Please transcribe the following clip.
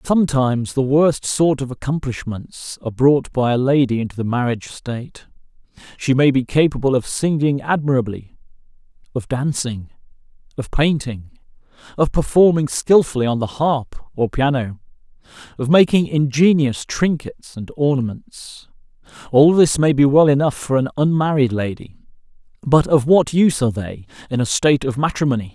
Sometimes the worst sort of accomplishments are brought by a lady into the marriage state. She may be capable of singing admirably, of dancing, of painting, of performing skillfully on the harp or piano, of making ingenious trinkets and ornaments. All this may be well enough for an unmarried lady, but of what use are they in a state of matrimony?